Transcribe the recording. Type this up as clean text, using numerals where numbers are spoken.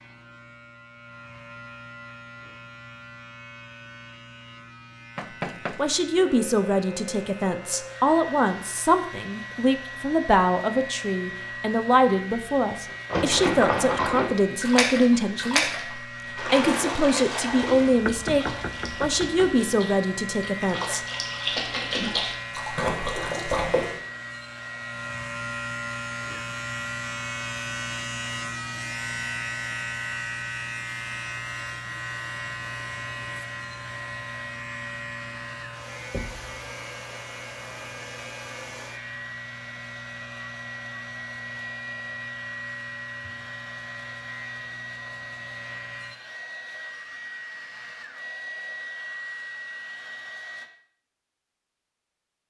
Why should you be so ready to take offense? All at once, something leaped from the bough of a tree and alighted before us. If she felt such confidence in my good intentions, and could suppose it to be only a mistake, why should you be so ready to take offense?